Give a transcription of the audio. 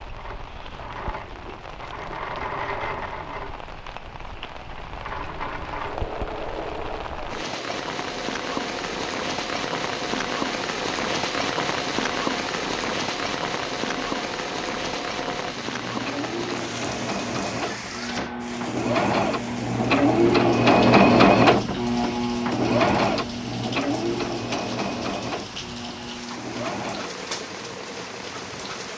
(no speech)